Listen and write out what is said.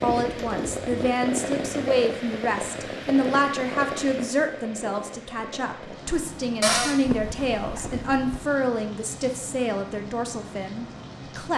All at once, the van slips away from the rest, and the latter have to exert themselves to catch up, twisting and turning their tails and unfurling the stiff sail of their dorsal fin.